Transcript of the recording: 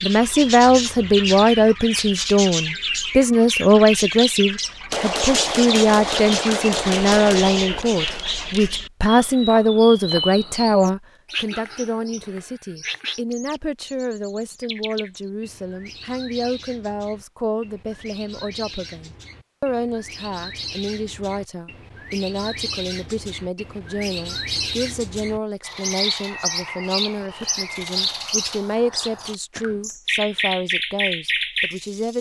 The massive valves had been wide open since dawn. Business, always aggressive, had pushed through the arched entrance into a narrow lane and court, which, passing by the walls of the great tower, conducted on into the city. In an aperture of the western wall of Jerusalem hang the oaken valves called the Bethlehem or Joppa gate. Ernest Hart, an English writer, in an article in the British Medical Journal, gives a general explanation of the phenomena of hypnotism, which we may accept as true so far as it goes, but which is evident